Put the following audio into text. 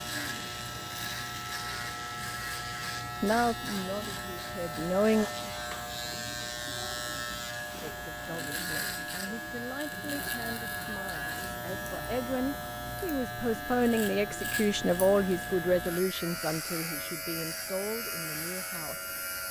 Now, knowing and his delightfully candid smile. As for Egwin, he was postponing the execution of all his good resolutions until he should be installed in the new house.